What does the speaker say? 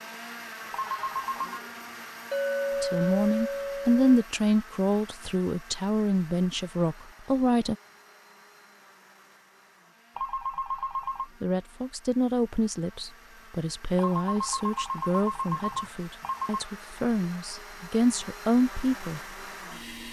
till morning, and then the train crawled through a towering bench of rock, all right up. The red fox did not open his lips, but his pale eyes searched the girl from head to foot, eyes with firmness against her own people.